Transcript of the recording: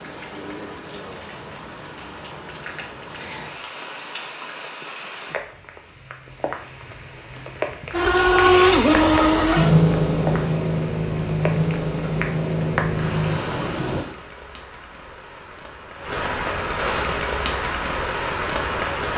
(no speech)